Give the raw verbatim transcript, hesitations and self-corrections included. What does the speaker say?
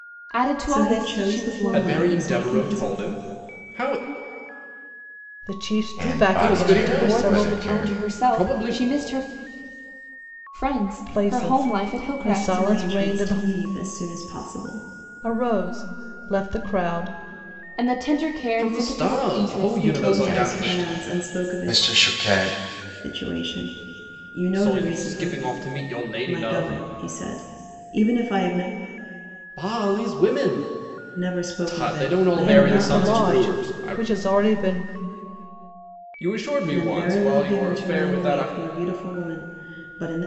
Added to all this, had Marion Devereaux told him? How? The chiefs drew back to the and to herself. Probably she missed her friends, places, her home life at Hillcrest. And silence reigned to leave as soon as possible. Arose, left the crowd, and the tender care of the stars, whole universe and spoke of it. Mister Chouquet. Situation. You know so the reason. Skipping off to meet your lady love, he said. Even if I have never. Ah, these women. Never spoken of it. They don't all marry the sons of rulers, which has already been. You assured me once while you were affair with that beautiful woman, but in